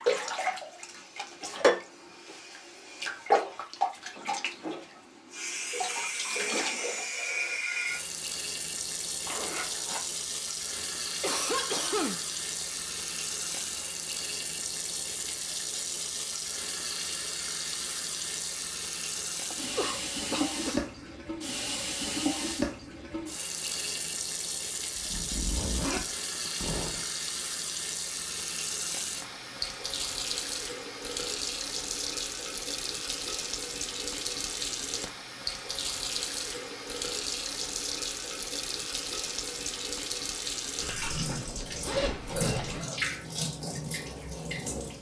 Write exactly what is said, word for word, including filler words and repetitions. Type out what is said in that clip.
(no speech)